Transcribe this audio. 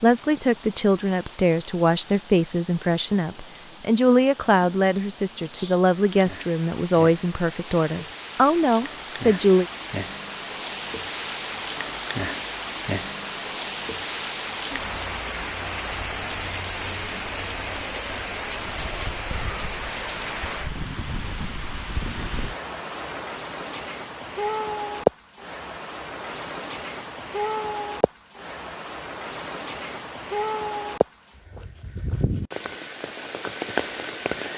Leslie took the children upstairs to wash their faces and freshen up, and Julia Cloud led her sister to the lovely guest room that was always in perfect order. "Oh, no," said Julie.